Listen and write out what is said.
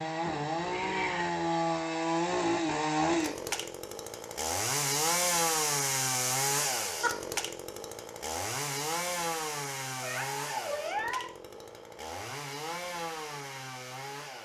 (no speech)